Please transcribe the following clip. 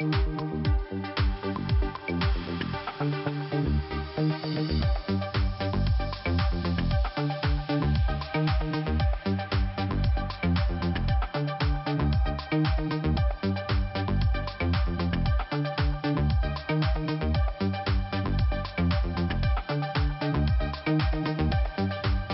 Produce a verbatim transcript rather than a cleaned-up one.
(no speech)